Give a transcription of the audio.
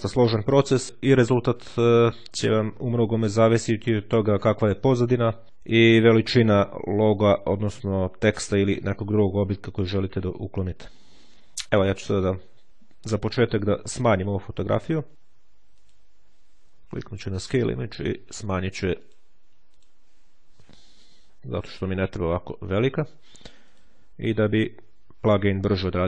složen proces i rezultat će vam u mnogome zavisiti od toga kakva je pozadina i veličina loga, odnosno teksta ili nekog drugog obitka koji želite da uklonite. Evo, ja ću sada za početak da smanjim ovu fotografiju. Kliknut ću na Scale Image i smanjit ću je zato što mi ne treba ovako velika i da bi plugin brže odradio